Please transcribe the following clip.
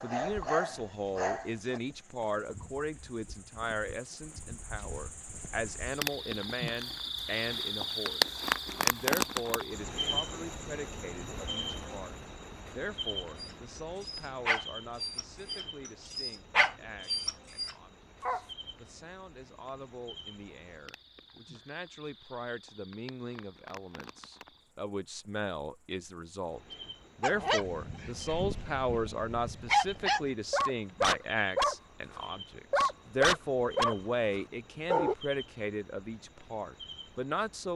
For the universal whole is in each part according to its entire essence and power, as animal in a man and in a horse, and therefore it is properly predicated of each part. Therefore, the soul's powers are not specifically distinct in acts and objects, but sound is audible in the air, which is naturally prior to the mingling of elements, of which smell is the result. Therefore, the soul's powers are not specifically distinct by acts and objects. Therefore, in a way, it can be predicated of each part, but not so